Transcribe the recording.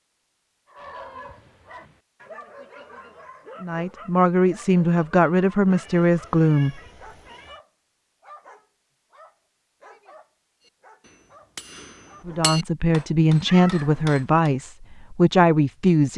That night, Marguerite seemed to have got rid of her mysterious gloom. Prudence appeared to be enchanted with her advice, which I refused